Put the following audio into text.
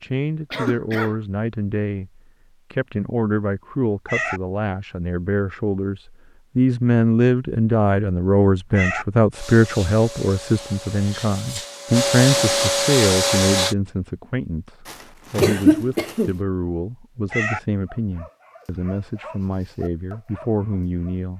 chained to their oars night and day, kept in order by cruel cuts of the lash on their bare shoulders, these men lived and died on the rower's bench without spiritual help or assistance of any kind. St. Francis de Sales, who made Vincent's acquaintance while he was with de Bérulle, was of the same opinion. As a message from my Saviour, before whom you kneel.